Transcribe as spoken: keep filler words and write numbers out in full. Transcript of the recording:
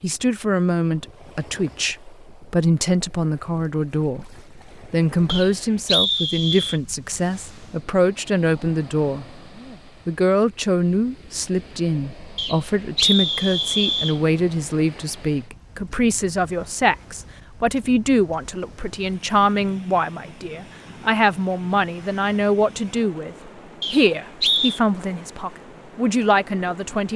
He stood for a moment, a twitch, but intent upon the corridor door, then composed himself with indifferent success, approached and opened the door. The girl Cho Nu slipped in, offered a timid curtsy, and awaited his leave to speak. Caprices of your sex. But if you do want to look pretty and charming, why, my dear, I have more money than I know what to do with. Here, he fumbled in his pocket. Would you like another twenty